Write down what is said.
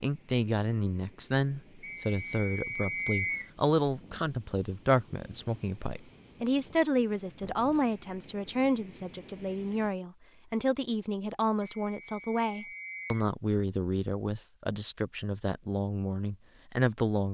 "Ain't they got any necks, then?" said a third abruptly, a little contemplative dark man smoking a pipe. And he steadily resisted all my attempts to return to the subject of Lady Muriel, until the evening had almost worn itself away. I will not weary the reader with a description of that long morning, and of the long